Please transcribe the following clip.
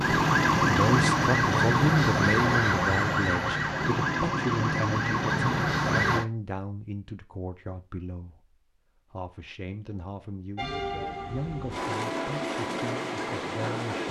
Those struck volume the blame on the wide ledge to the petulant energy of firing down into the courtyard below. Half ashamed and half amused, young Gosselin